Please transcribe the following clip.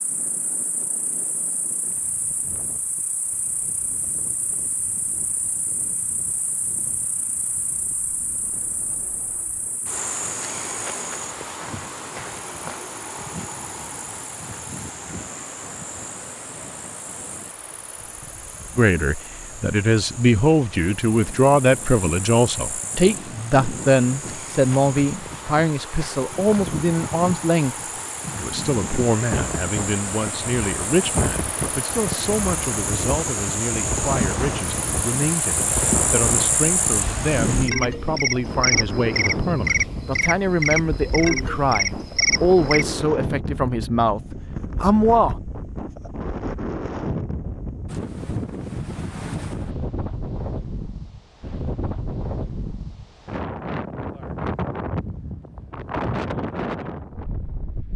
Greater, that it has behoved you to withdraw that privilege also. Take that then, said Mulvey, firing his pistol almost within an arm's length. He was still a poor man, having been once nearly a rich man, but still so much of the result of his nearly prior riches remained to him, that on the strength of them he might probably find his way into Parliament. D'Artagnan remembered the old cry, always so effective from his mouth, "À moi!"